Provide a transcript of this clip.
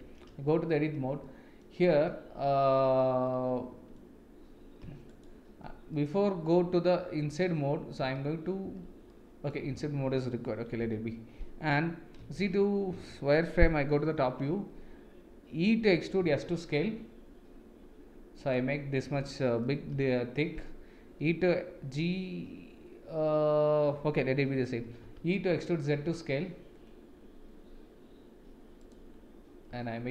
Go to the edit mode. Here before go to the inside mode, so I am going to, okay, inside mode is required, okay, let it be. And see, to wireframe I go to the top view, E to extrude, S to scale, so I make this much big, thick. E to G, okay, let it be the same. E to extrude, Z to scale, and I make